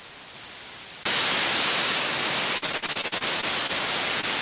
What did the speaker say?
(no speech)